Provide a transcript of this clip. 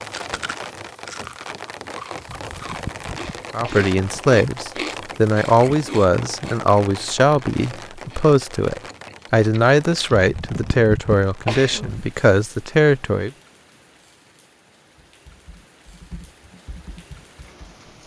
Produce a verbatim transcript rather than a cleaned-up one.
property and slaves, then I always was, and always shall be, opposed to it. I deny this right to the territorial condition, because the territory